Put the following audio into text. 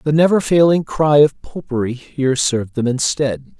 The never-failing cry of popery here served them instead.